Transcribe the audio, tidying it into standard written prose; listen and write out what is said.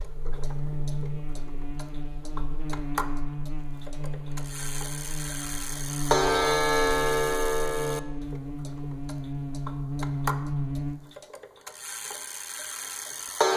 (no speech)